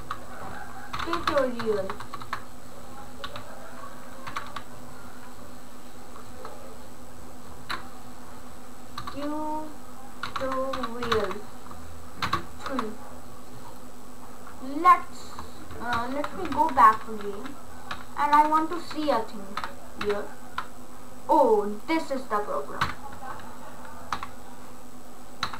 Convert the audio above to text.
tutorial. Let me go back again, and I want to see a thing here. Oh, this is the program.